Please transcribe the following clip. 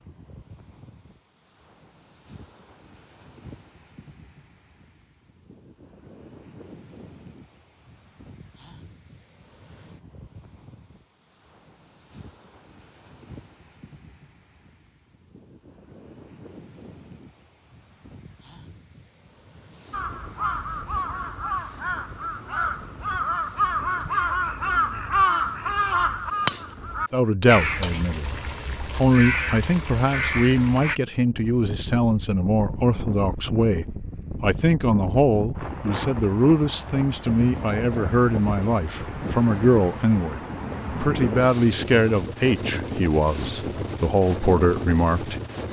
Without a doubt, I admitted. Only, I think perhaps we might get him to use his talents in a more orthodox way. I think, on the whole, you said the rudest things to me I ever heard in my life. From a girl, anyway. Pretty badly scared of H, he was, the hall porter remarked.